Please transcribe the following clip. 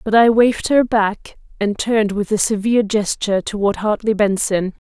but I waved her back and turned with a severe gesture toward Hartley Benson.